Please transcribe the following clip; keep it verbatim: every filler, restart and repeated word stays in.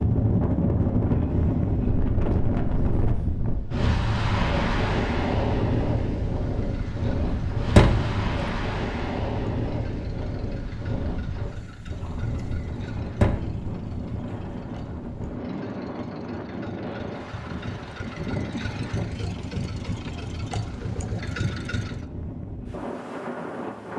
(no speech)